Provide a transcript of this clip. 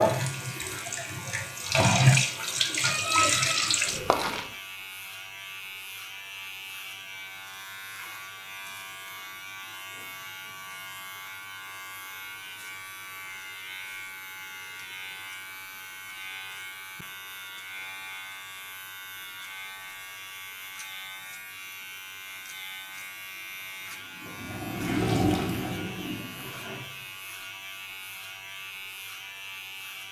(no speech)